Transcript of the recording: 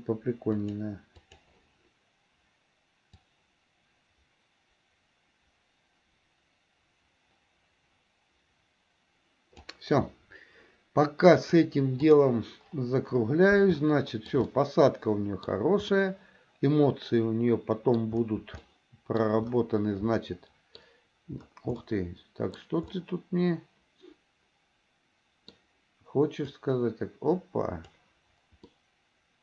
Поприкольнее, да. Все. Пока с этим делом закругляюсь, значит, все, посадка у нее хорошая. Эмоции у нее потом будут проработаны, значит. Ух ты, так что ты тут мне хочешь сказать? Так, опа.